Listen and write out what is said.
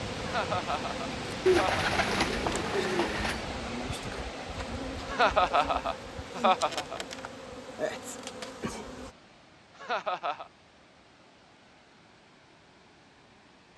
Evet.